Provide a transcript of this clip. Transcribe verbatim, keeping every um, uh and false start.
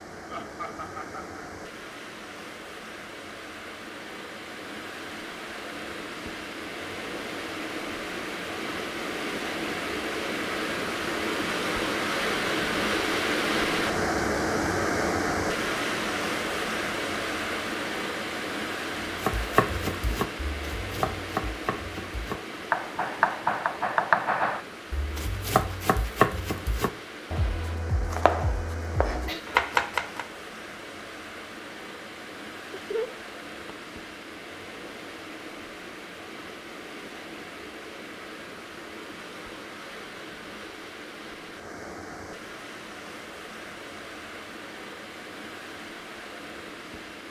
(no speech)